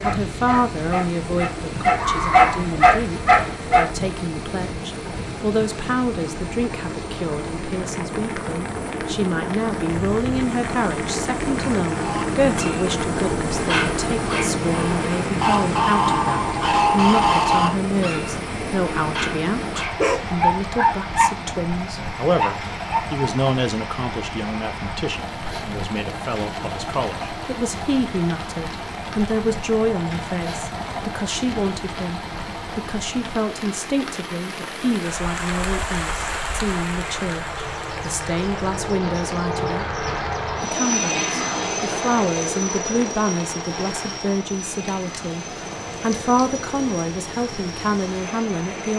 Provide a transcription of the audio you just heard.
Her father only avoided the clutches of the demon drink by taking the pledge. All those powders the drink habit cured in Pearson's Weekly, she might now be rolling in her carriage, second to none. Gertie wished to goodness they would take that squalling baby doll out of that, and not get on her nerves. No hour to be out, and the little brats of twins. However, he was known as an accomplished young mathematician, and was made a fellow of his college. It was he who mattered, and there was joy on her face, because she wanted him, because she felt instinctively that he was like no one else, seeing the church, the stained glass windows lighted up, the candles, the flowers and the blue banners of the Blessed Virgin's sodality, and Father Conroy was helping Canon O'Hanlon at the